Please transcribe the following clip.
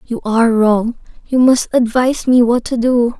You are wrong. You must advise me what to do.